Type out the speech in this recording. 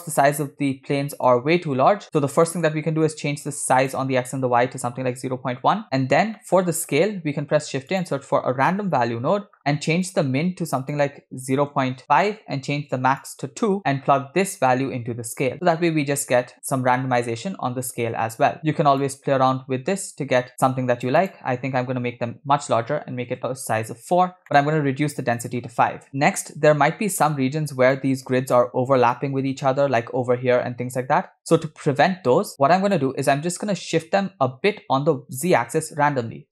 the size of the planes are way too large. So the first thing that we can do is change the size on the X and the Y to something like 0.1. And then for the scale, we can press Shift A and search for a random value node and change the min to something like 0.5 and change the max to 2 and plug this value into the scale. So that way we just get some randomization on the scale as well. You can always play around with this to get something that you like. I think I'm going to make them much larger and make it a size of 4, but I'm going to reduce the density to 5. Next, there might be some regions where these grids are overlapping with each other, like over here and things like that. So to prevent those, what I'm going to do is I'm just going to shift them a bit on the Z-axis randomly.